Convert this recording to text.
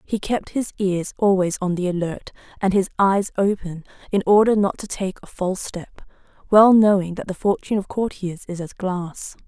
He kept his ears always on the alert and his eyes open in order not to take a false step, well knowing that the fortune of courtiers is as glass.